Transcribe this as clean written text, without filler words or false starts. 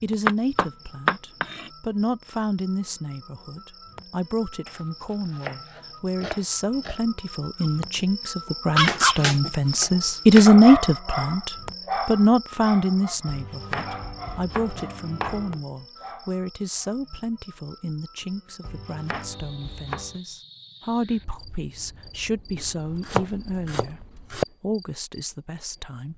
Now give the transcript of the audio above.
It is a native plant, but not found in this neighbourhood. I brought it from Cornwall, where it is so plentiful in the chinks of the granite stone fences. It is a native plant, but not found in this neighbourhood. I brought it from Cornwall, where it is so plentiful in the chinks of the granite stone fences. Hardy poppies should be sown even earlier. August is the best time.